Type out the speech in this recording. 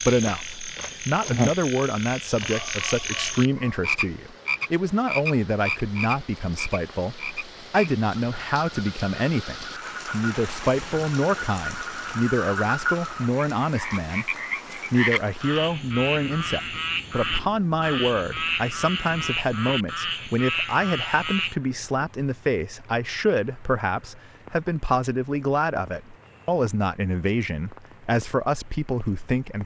But enough. Not another word on that subject of such extreme interest to you. It was not only that I could not become spiteful, I did not know how to become anything. Neither spiteful nor kind, neither a rascal nor an honest man, neither a hero nor an insect. But upon my word, I sometimes have had moments when if I had happened to be slapped in the face, I should, perhaps, have been positively glad of it. All is not an evasion. As for us people who think and